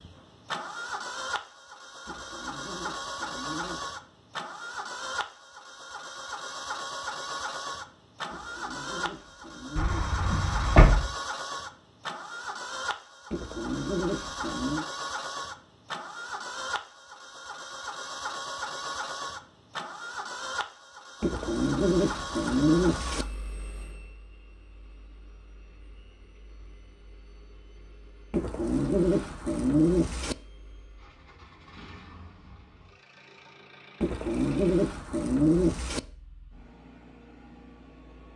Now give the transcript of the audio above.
(no speech)